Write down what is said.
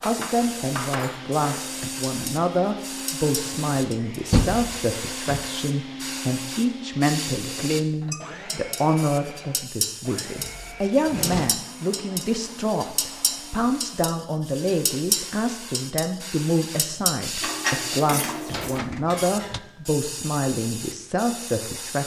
Husband and wife glance at one another, both smiling with self-satisfaction and each mentally claiming the honor of this visit. A young man, looking distraught, pounds down on the ladies, asking them to move aside, but glance at one another, both smiling with self-satisfaction